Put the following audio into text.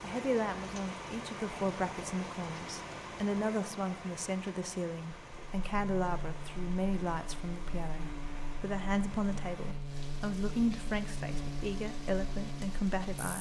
A heavy lamp was on each of the 4 brackets in the corners, and another swung from the centre of the ceiling, and candelabra threw many lights from the piano. With our hands upon the table, I was looking into Frank's face with eager, eloquent, and combative eyes.